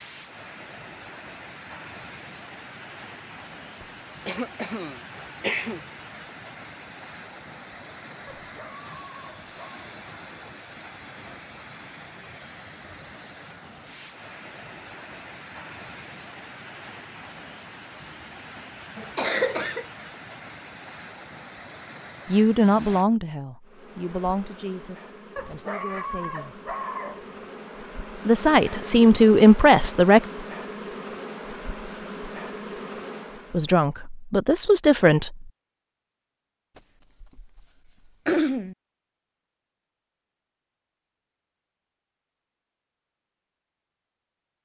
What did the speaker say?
You do not belong to hell. You belong to Jesus, and He will save you. The sight seemed to impress the rector. Was drunk, but this was different.